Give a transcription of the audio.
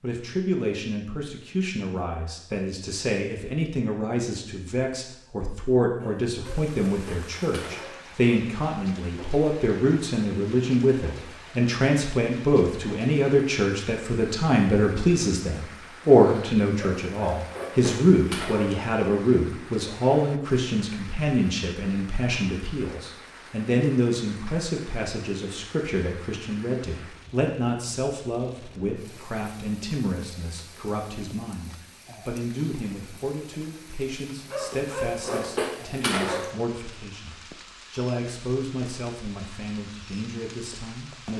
But if tribulation and persecution arise, that is to say, if anything arises to vex or thwart or disappoint them with their church, they incontinently pull up their roots and their religion with it, and transplant both to any other church that for the time better pleases them, or to no church at all. His root, what he had of a root, was all in Christians' companionship and impassioned appeals, and then in those impressive passages of Scripture that Christian read to him. Let not self-love, wit, craft, and timorousness corrupt his mind, but endue him with fortitude, patience, steadfastness, tenderness, mortification. Shall I expose myself and my family to danger at this time?